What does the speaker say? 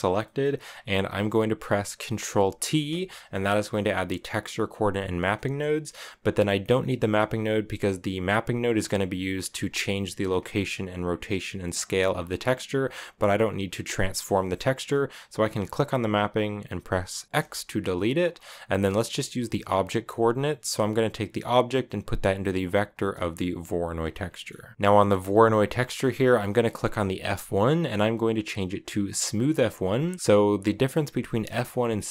selected, and I'm going to press Control T, and that is going to add the texture, coordinate, and mapping nodes. But then I don't need the mapping node because the mapping node is going to be used to change the location and rotation and scale of the texture, but I don't need to transform the texture. So I can click on the mapping and press X to delete it. And then let's just use the object coordinates. So I'm going to take the object and put that into the vector of the Voronoi texture. Now on the Voronoi texture here, I'm going to click on the F1 and I'm going to change it to smooth F1. So the difference between F1 and